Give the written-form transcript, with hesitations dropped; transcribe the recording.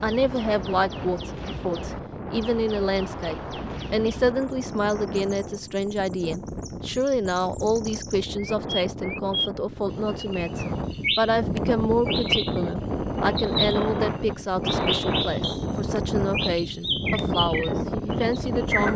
I never have liked water, he thought, even in a landscape, and he suddenly smiled again at a strange idea. Surely now all these questions of taste and comfort ought not to matter, but I have become more particular, like an animal that picks out a special place, for such an occasion, of flowers. He fancied a charming